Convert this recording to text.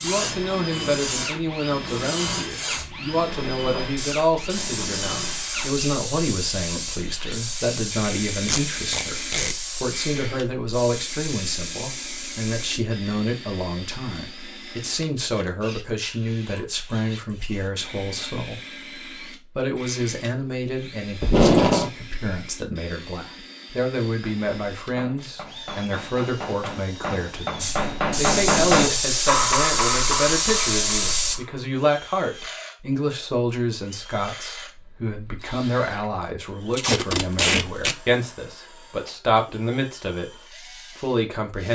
You ought to know him better than anyone else around here. You ought to know whether he's at all sensitive or not." It was not what he was saying that pleased her. That did not even interest her, for it seemed to her that it was all extremely simple, and that she had known it a long time. It seemed so to her because she knew that it sprang from Pierre's whole soul. But it was his animated and enthusiastic appearance that made her glad. There they would be met by friends, and their further course made clear to them. "They say Eliot has said Grant will make a better pitcher than you, because you lack heart." English soldiers and Scots, who had become their allies, were looking for him everywhere. Against this, but stopped in the midst of it, fully comprehending